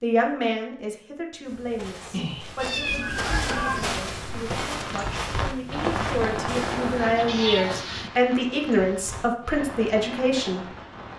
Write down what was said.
The young man is hitherto blameless, but it would be impossible to report much from the impurity of juvenile years and the ignorance of princely education.